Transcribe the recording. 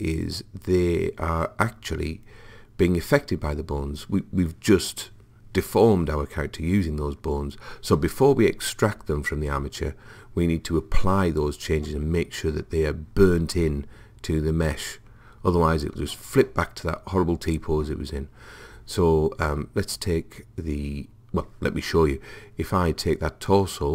is they are actually being affected by the bones. We've just deformed our character using those bones. So before we extract them from the armature, we need to apply those changes and make sure that they are burnt in to the mesh. Otherwise it'll just flip back to that horrible T-pose it was in. So let's take the, well, let me show you. If I take that torso